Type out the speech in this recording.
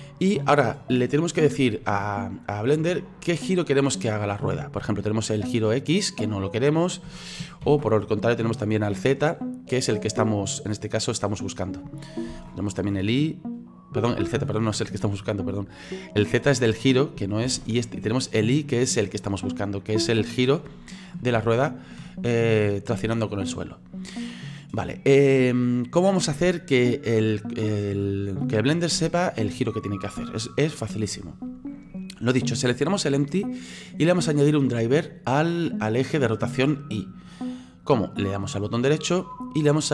Y ahora le tenemos que decir a Blender qué giro queremos que haga la rueda. Por ejemplo, tenemos el giro X, que no lo queremos, o por el contrario tenemos también al Z, que es el que estamos, en este caso, estamos buscando. Tenemos también el Y, perdón, el Z, perdón, no es el que estamos buscando, perdón. El Z es del giro, que no es, y tenemos el Y, que es el que estamos buscando, que es el giro de la rueda traccionando con el suelo. Vale, ¿cómo vamos a hacer que que Blender sepa el giro que tiene que hacer? Es facilísimo. Lo dicho, seleccionamos el Empty y le vamos a añadir un driver al eje de rotación Y. ¿Cómo? Le damos al botón derecho y le vamos